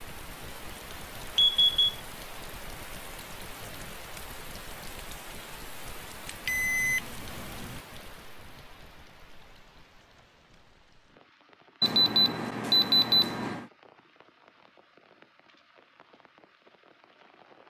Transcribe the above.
(no speech)